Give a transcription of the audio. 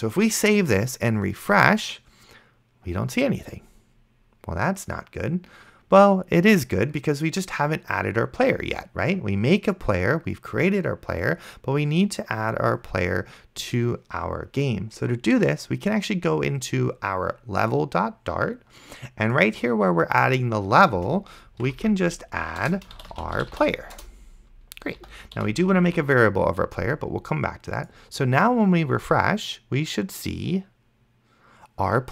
So if we save this and refresh, we don't see anything. Well, that's not good. Well, it is good because we just haven't added our player yet, right? We make a player, we've created our player, but we need to add our player to our game. So to do this, we can actually go into our level.dart, and right here where we're adding the level, we can just add our player. Great. Now we do want to make a variable of our player, but we'll come back to that. So now when we refresh, we should see our